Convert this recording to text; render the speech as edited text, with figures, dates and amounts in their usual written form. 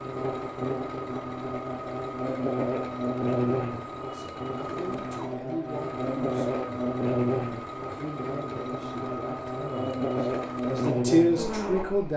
So nothing to even use nothing more than just your left hand. As the tears trickle down.